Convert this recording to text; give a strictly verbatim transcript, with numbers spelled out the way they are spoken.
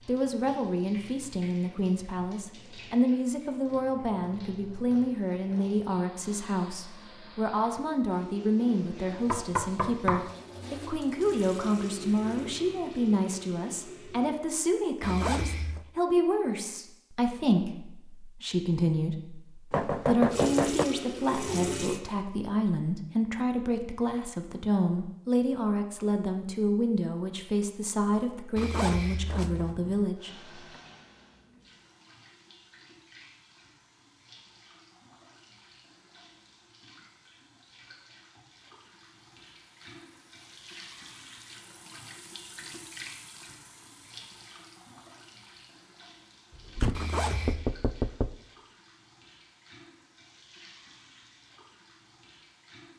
There was revelry and feasting in the Queen's palace, and the music of the royal band could be plainly heard in Lady Aurochs's house, where Ozma and Dorothy remained with their hostess and keeper. If Queen Cootie-O conquers tomorrow, she won't be nice to us, and if the Sumate conquers, he'll be worse. I think, she continued, that our king fears the Flatheads will attack the island and try to break the glass of the dome. Lady Aurochs led them to a window which faced the side of the great dome which covered all the village.